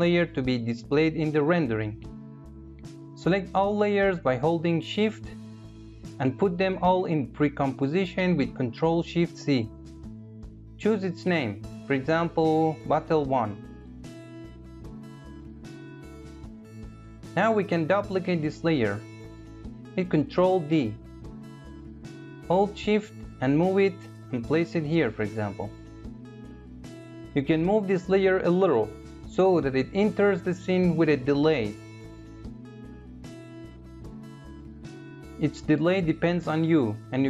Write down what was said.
layer to be displayed in the rendering. Select all layers by holding Shift and put them all in pre-composition with Ctrl-Shift-C. Choose its name, for example, Bottle 1. Now we can duplicate this layer. Hit Ctrl-D. Hold Shift and move it and place it here, for example. You can move this layer a little so that it enters the scene with a delay. Its delay depends on you, and you